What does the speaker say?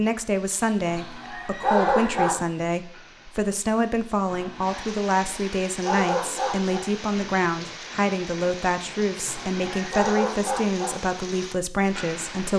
The next day was Sunday, a cold, wintry Sunday, for the snow had been falling all through the last 3 days and nights, and lay deep on the ground, hiding the low thatched roofs and making feathery festoons about the leafless branches until